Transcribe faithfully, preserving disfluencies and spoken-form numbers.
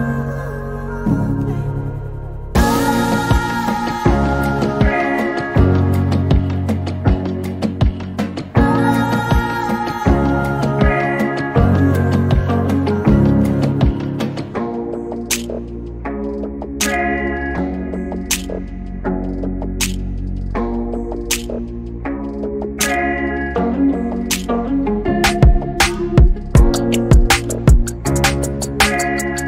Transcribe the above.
(no speech)